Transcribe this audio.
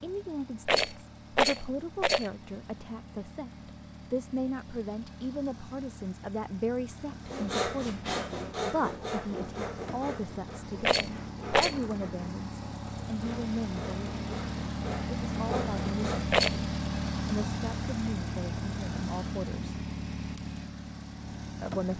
In the United States, if a political character attacks a sect, this may not prevent even the partisans of that very sect from supporting him. But if he attacks all the sects together, everyone abandons him, and he remains alone. This is all about the news campaign, and the scraps of news that are coming in from all quarters. When the